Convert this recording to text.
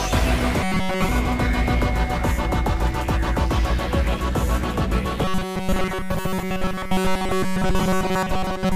(no speech)